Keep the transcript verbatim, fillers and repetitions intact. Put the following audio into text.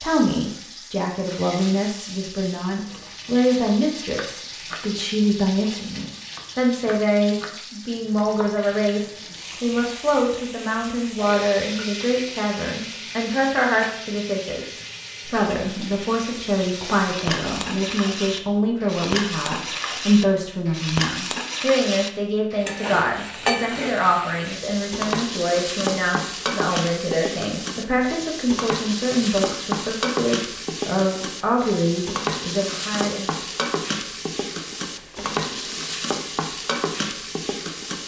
"Tell me, jacket of loveliness," whispered Nod, "where is thy mistress? Did she who thou answered me?" Then say they, being Mulgars of a race, "We must float with the mountain's water into the great cavern, and press our hearts to the fishes." "Brother, the force of charity quiets our will, making us wish only for what we have, and thirst for nothing more." Hearing this, they gave thanks to God, presented their offerings, and returned with joy to announce the omen to their king. The practice of consulting certain books for purposes of auguries is of high